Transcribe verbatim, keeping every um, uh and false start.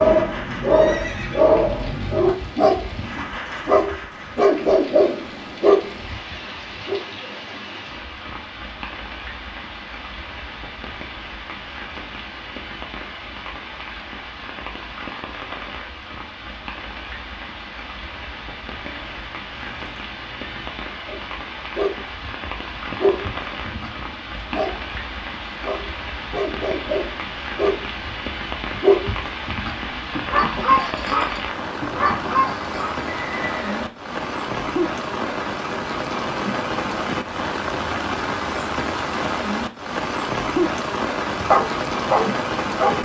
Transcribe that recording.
(no speech)